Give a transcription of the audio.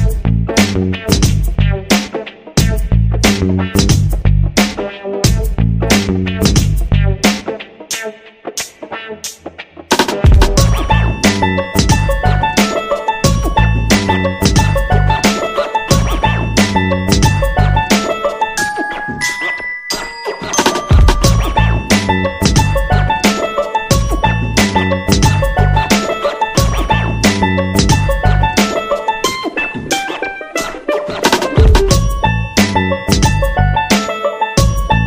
(no speech)